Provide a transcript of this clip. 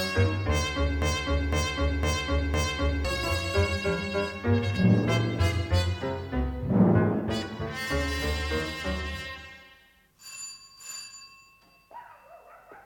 (no speech)